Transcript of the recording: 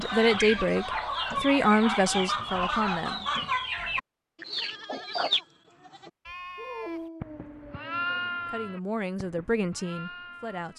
that at daybreak 3 armed vessels fell upon them. Cutting the moorings of their brigantine, fled out